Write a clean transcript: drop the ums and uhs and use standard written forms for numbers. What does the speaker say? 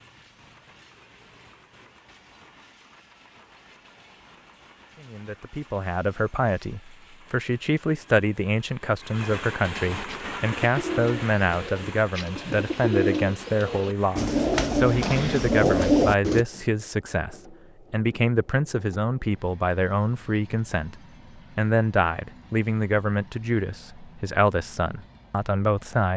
opinion that the people had of her piety, for she chiefly studied the ancient customs of her country, and cast those men out of the government that offended against their holy laws. So he came to the government by this his success, and became the prince of his own people by their own free consent, and then died, leaving the government to Judas, his eldest son. Not on both sides